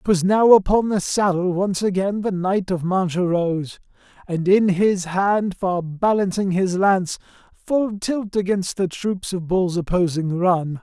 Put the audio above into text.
'Twas now upon the saddle once again the knight of Mancha rose, and in his hand, far balancing his lance, full tilt against the troops of bulls opposing run,